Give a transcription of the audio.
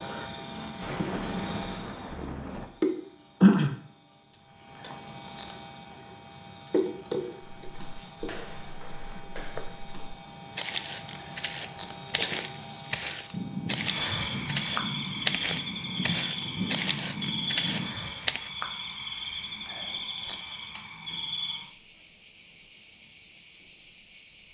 (no speech)